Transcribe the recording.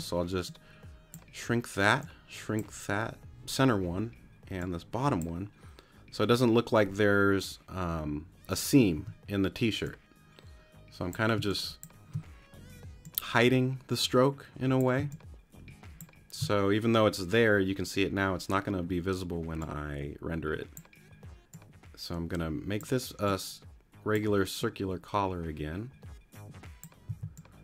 So I'll just shrink that center one and this bottom one, so it doesn't look like there's a seam in the t-shirt. So I'm kind of just hiding the stroke in a way. So even though it's there, you can see it now, it's not going to be visible when I render it. So I'm going to make this a regular circular collar again.